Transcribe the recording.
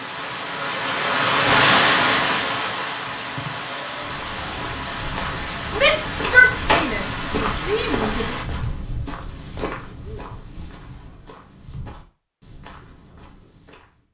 Mr. Penis, be rooted.